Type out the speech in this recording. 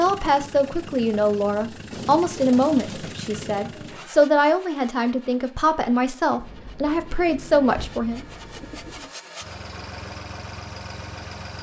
all passed so quickly, you know, Laura. Almost in a moment," she said, "so that I only had time to think of Papa and myself, and I have prayed so much for him."